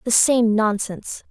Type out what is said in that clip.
The same nonsense.